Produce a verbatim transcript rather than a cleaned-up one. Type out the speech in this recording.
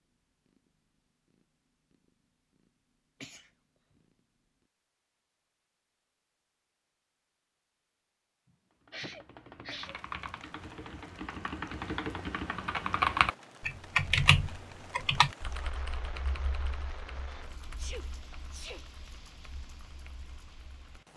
Shoot! Shoot!